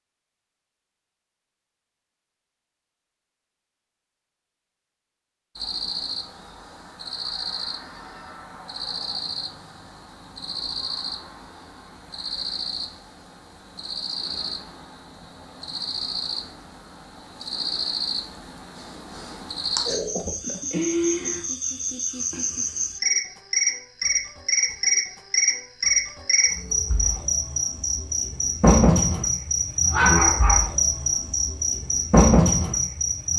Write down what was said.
(no speech)